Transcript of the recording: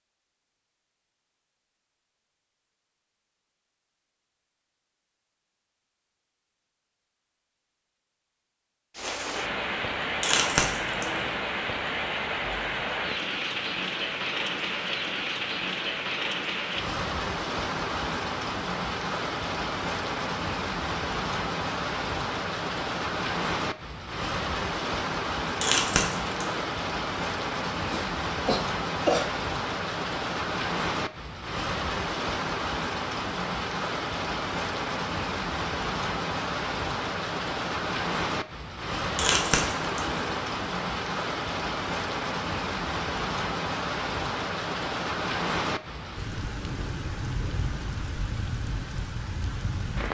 (no speech)